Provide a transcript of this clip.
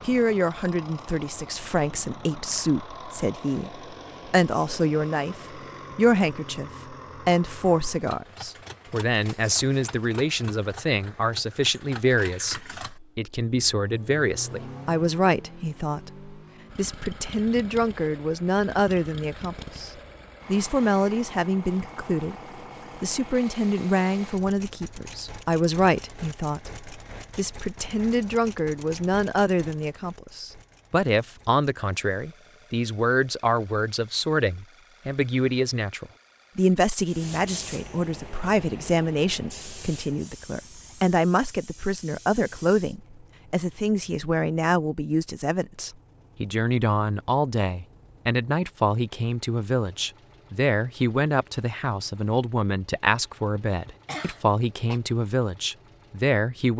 "Here are your 136 francs and 8 sous," said he, "and also your knife, your handkerchief, and 4 cigars." For then, as soon as the relations of a thing are sufficiently various, it can be sorted variously. I was right, he thought. This pretended drunkard was none other than the accomplice. These formalities having been concluded, the superintendent rang for one of the keepers. I was right, he thought. This pretended drunkard was none other than the accomplice. But if, on the contrary, these words are words of sorting, ambiguity is natural. "The investigating magistrate orders a private examination," continued the clerk, "and I must get the prisoner other clothing, as the things he is wearing now will be used as evidence." He journeyed on all day, and at nightfall he came to a village. There he went up to the house of an old woman to ask for a bed.